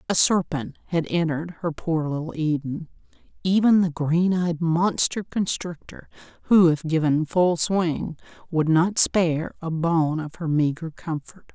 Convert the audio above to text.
A serpent had entered her poor little Eden. Even the green-eyed monster constrictor, who, if given full swing, would not spare a bone of her meager comfort.